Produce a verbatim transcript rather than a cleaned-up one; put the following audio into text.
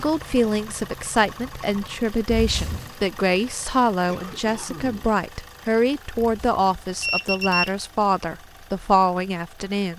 mingled feelings of excitement and trepidation that Grace Harlow and Jessica Bright hurried toward the office of the latter's father the following afternoon.